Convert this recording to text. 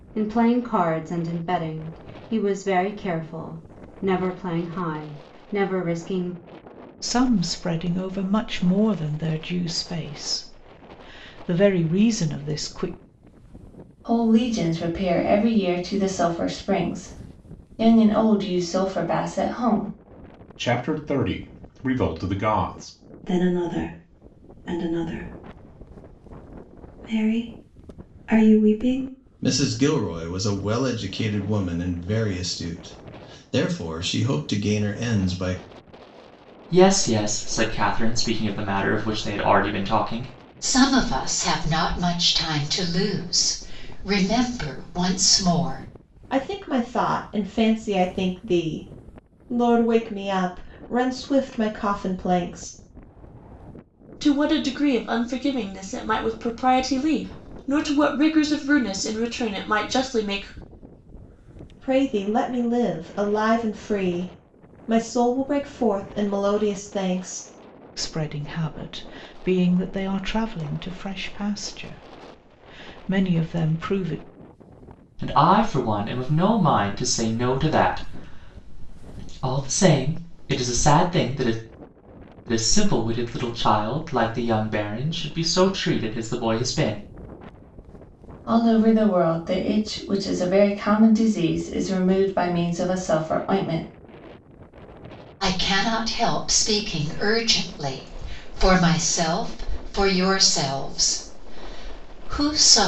In playing cards and in betting he was very careful, never playing high, never risking some spreading over much more than their due space. The very reason of this quick whole legions repair every year to the sulphur springs. Young and old use sulphur baths at home. Chapter 30. Revolt of the Goths. Then another, and another. Mary, are you weeping? Mrs. Gilroy was a well-educated woman and very astute. Therefore, she hoped to gain her ends by... Yes, said Catherine, speaking of the matter of which they had already been talking. Some of us have not much time to lose. Remember once more. I think my thought, and fancy I think thee. Lord, wake me up, run swift my coffin planks. To what a degree of unforgivingness it might with propriety lead, nor to what rigours of rudeness in return it might justly make. Pray thee, let me live, alive and free. My soul will break forth in melodious thanks. Spreading habit, being that they are travelling to fresh pasture. Many of them prove it. And I, for one, am of no mind to say no to that. All the same, it is a sad thing that a simple-witted little child like the young Baron should be so treated as the boy has been. All over the world, the itch, which is a very common disease, is removed by means of a sulphur ointment. I cannot help speaking urgently, for myself, for yourselves. Whoso